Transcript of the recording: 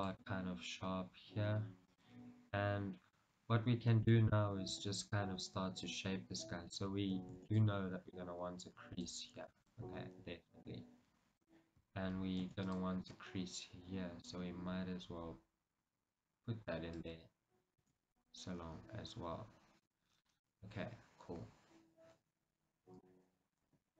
kind of sharp here. And what we can do now is just kind of start to shape this guy. So we do know that we're going to want a crease here. Okay, definitely. And we're going to want a crease here. So we might as well put that in there so long as well. Okay, cool.